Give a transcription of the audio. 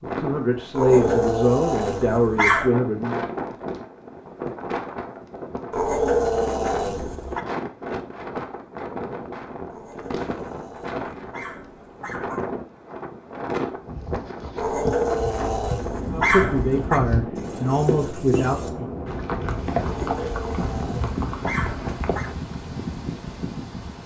200 slaves of his own and a dowry of 300 men. How quickly they fire, and almost without aim.